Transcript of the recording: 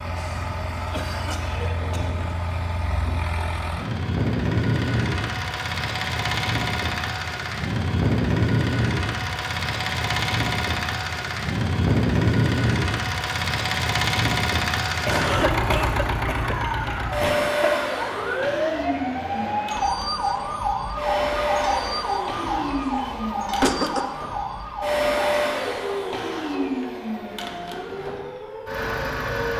(no speech)